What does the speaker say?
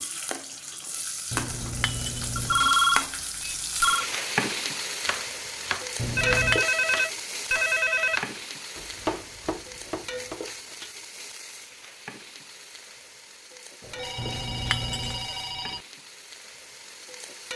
(no speech)